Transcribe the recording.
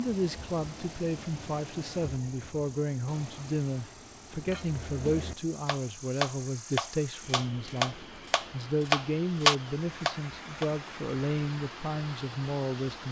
to this club to play from 5 to 7 before going home to dinner, forgetting for those 2 hours whatever was distasteful in his life, as though the game were a beneficent drug for allaying the pangs of moral distance.